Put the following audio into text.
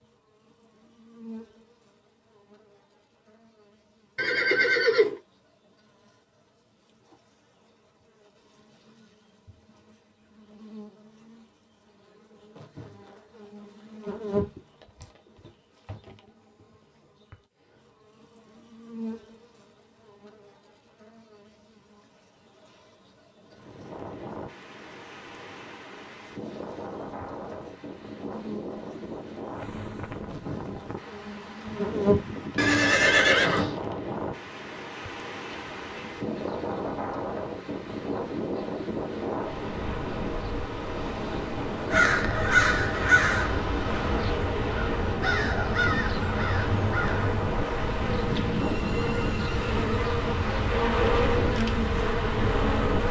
(no speech)